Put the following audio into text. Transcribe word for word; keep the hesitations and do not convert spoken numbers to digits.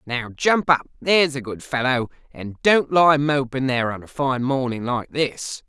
Now jump up, there's a good fellow, and don't lie moping there on a fine morning like this.